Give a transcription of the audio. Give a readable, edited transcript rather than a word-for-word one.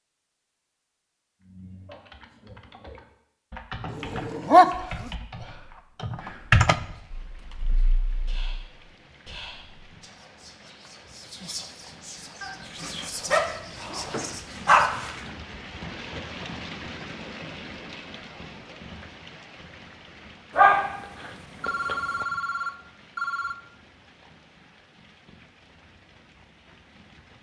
(no speech)